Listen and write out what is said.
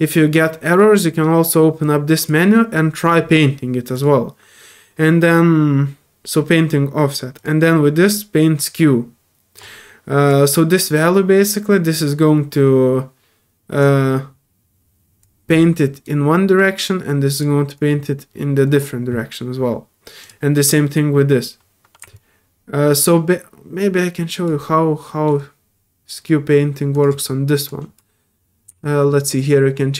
If you get errors, you can also open up this menu and try painting it as well. And then, so painting offset. And then with this, paint skew. So this value, basically, this is going to paint it in one direction, and this is going to paint it in the different direction as well. And the same thing with this. So maybe I can show you how skew painting works on this one. Let's see, here you can